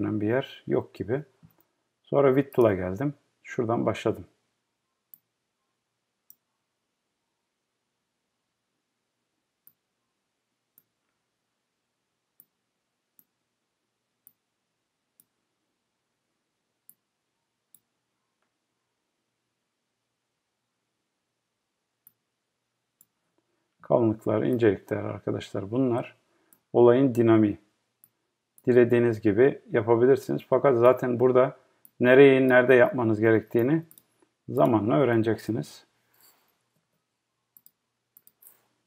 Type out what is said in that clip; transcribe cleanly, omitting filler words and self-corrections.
bir yer yok gibi. Sonra Width Tool'a geldim. Şuradan başladım. Kalınlıklar, incelikler arkadaşlar bunlar. Olayın dinamiği. Dilediğiniz gibi yapabilirsiniz. Fakat zaten burada nereyi nerede yapmanız gerektiğini zamanla öğreneceksiniz.